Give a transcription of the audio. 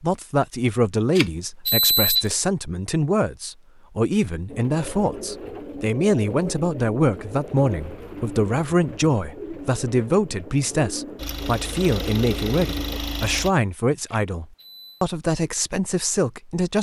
Not that either of the ladies expressed this sentiment in words, or even in their thoughts. They merely went about their work that morning with the reverent joy that a devoted priestess might feel in making ready a shrine for its idol. Out of that expensive silk into just